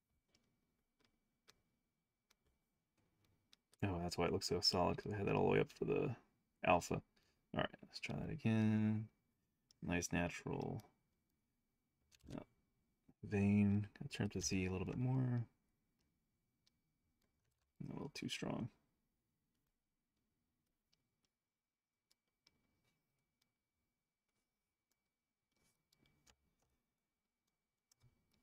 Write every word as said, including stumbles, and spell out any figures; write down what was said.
Oh, that's why it looks so solid, because I had that all the way up for the alpha. All right, let's try that again. Nice natural yeah. vein. Gonna turn to Z a little bit more. A little too strong.